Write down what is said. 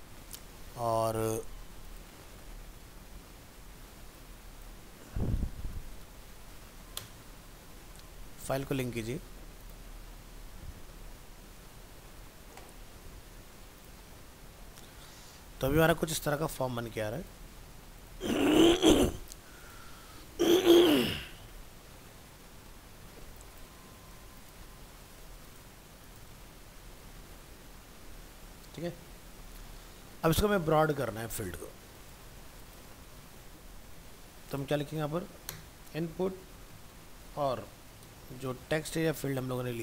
और फाइल को लिंक कीजिए। तो अभी हमारा कुछ इस तरह का फॉर्म बन के आ रहा है। ठीक है, अब इसको हमें ब्रॉड करना है फील्ड को। तो हम क्या लिखेंगे यहाँ पर, इनपुट और जो टेक्स्ट या फील्ड हम लोगों ने लिया